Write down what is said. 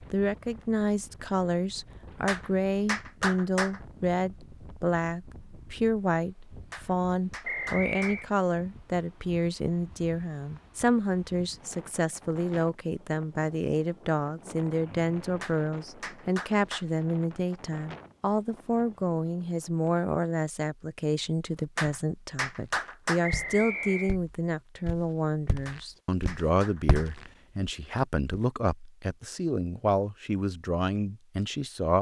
The recognized colors are gray, brindle, red, black, pure white, fawn, or any color that appears in the deerhound. Some hunters successfully locate them by the aid of dogs in their dens or burrows and capture them in the daytime. All the foregoing has more or less application to the present topic. We are still dealing with the nocturnal wanderers. To draw the beer, and she happened to look up at the ceiling while she was drawing, and she saw